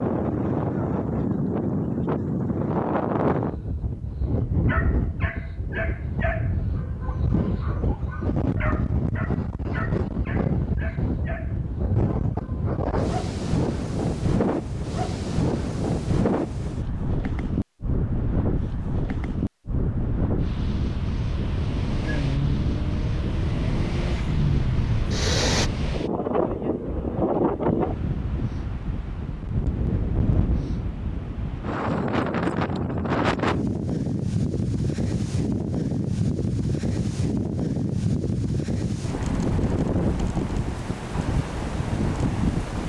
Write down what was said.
(no speech)